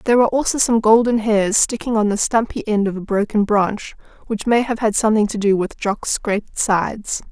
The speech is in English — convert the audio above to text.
There were also some golden hairs sticking on the stumpy end of a broken branch, which may have had something to do with Jock's scraped sides.